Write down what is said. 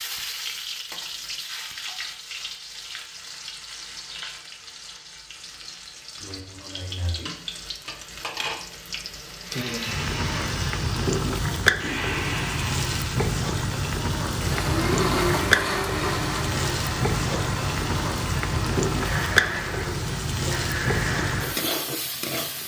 Unahin natin.